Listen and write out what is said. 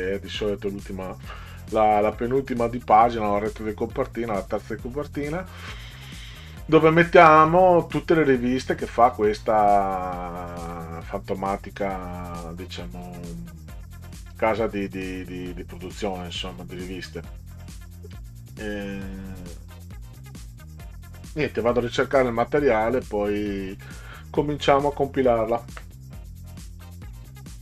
di solito la penultima di pagina, la retro di copertina, la terza di copertina, dove mettiamo tutte le riviste che fa questa fantomatica, diciamo, casa di produzione, insomma, di riviste. Niente, vado a ricercare il materiale, poi cominciamo a compilarla.